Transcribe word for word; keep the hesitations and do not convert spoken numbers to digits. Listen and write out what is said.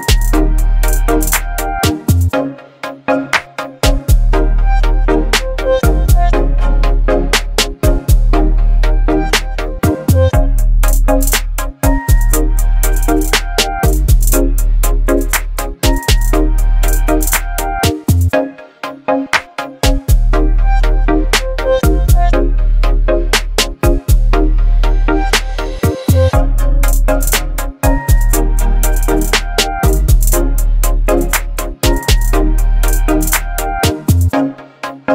(no speech)